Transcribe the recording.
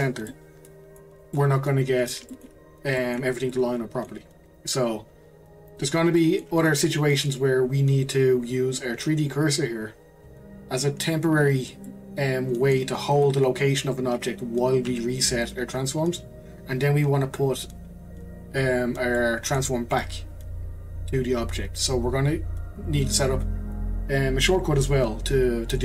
center, we're not going to get everything to line up properly. So there's going to be other situations where we need to use our 3D cursor here as a temporary way to hold the location of an object while we reset our transforms, and then we want to put our transform back to the object. So we're going to need to set up a shortcut as well to